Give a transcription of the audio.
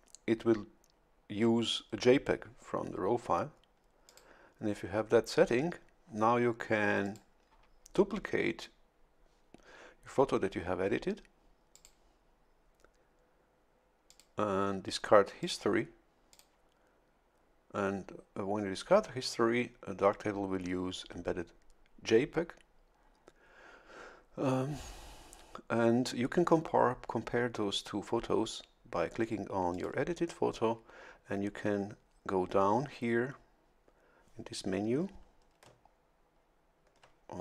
it will use a JPEG from the raw file. And if you have that setting, now you can duplicate your photo that you have edited and discard history. And when you discard history, Darktable will use embedded JPEG. And you can compare those two photos by clicking on your edited photo, and you can go down here in this menu